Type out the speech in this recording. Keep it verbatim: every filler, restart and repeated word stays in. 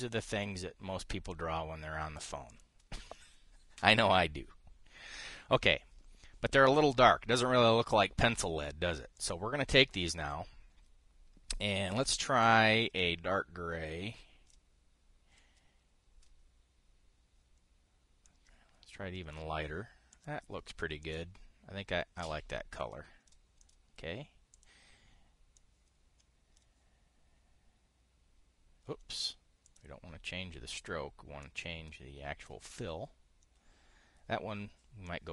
are the things that most people draw when they're on the phone. I know I do. Okay, but they're a little dark. It doesn't really look like pencil lead, does it? So we're going to take these now, and let's try a dark gray. Let's try it even lighter. That looks pretty good. I think I, I like that color. Okay. Oops. We don't want to change the stroke. We want to change the actual fill. That one we might go